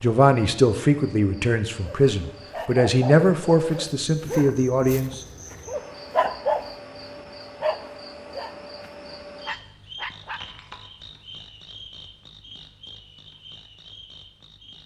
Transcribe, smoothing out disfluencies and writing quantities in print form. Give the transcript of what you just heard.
Giovanni still frequently returns from prison, but as he never forfeits the sympathy of the audience,